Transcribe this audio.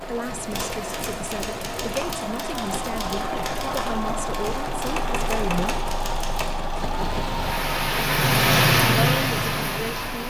Alas, mistress, said the servant, the gates have not even stand yet. Look at my master order, see, this very minute.